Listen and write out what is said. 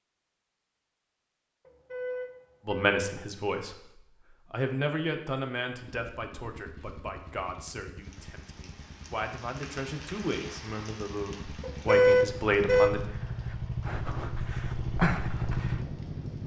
The menace in his voice. I have never yet done a man to death by torture, but by God, sir, you tempt me. Why divide the treasure 2 ways? Murmured the lord, wiping his blade upon the...